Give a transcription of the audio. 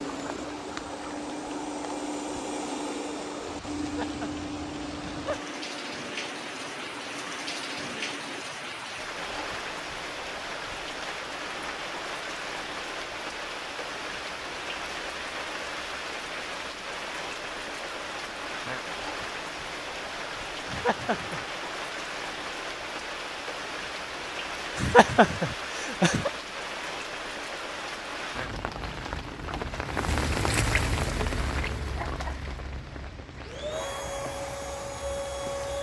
(no speech)